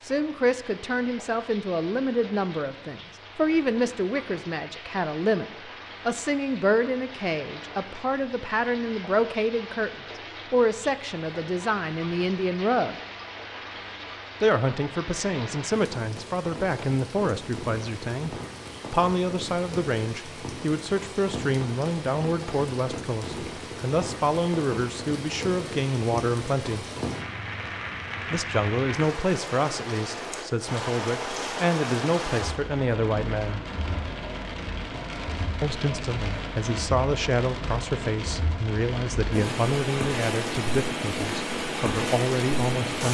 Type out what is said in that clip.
Soon Chris could turn himself into a limited number of things, for even Mr. Wicker's magic had a limit. A singing bird in a cage, a part of the pattern in the brocaded curtains, or a section of the design in the Indian rug. "They are hunting for pasangs and scimitines farther back in the forest," replied Zutang. Upon the other side of the range, he would search for a stream running downward toward the west coast, and thus following the rivers he would be sure of game and water in plenty. "This jungle is no place for us, at least," said Smith Oldwick, "and it is no place for any other white man." Almost instantly, as he saw the shadow cross her face and realized that he had unwittingly added to the difficulties of her already almost